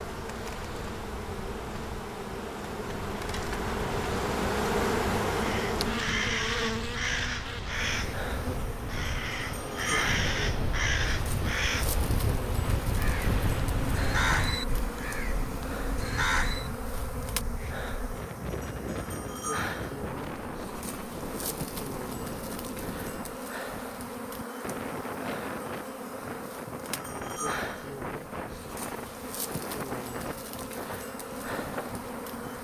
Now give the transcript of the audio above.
(no speech)